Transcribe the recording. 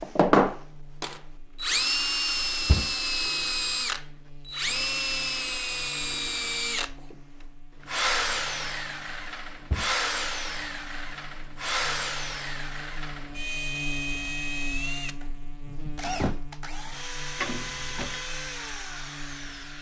(no speech)